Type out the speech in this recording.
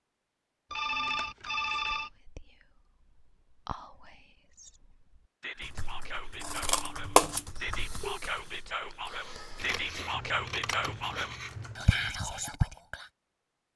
with you always. Diddy Marco Vito Harem. Diddy Marco Vito Harem. Diddy Marco Vito Harem.